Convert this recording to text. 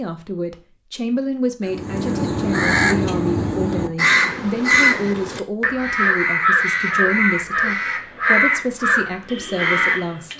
Afterward, Chamberlain was made Adjutant-General to the army before Delhi. Then came orders for all the artillery officers to join in this attack. Roberts was to see active service at last.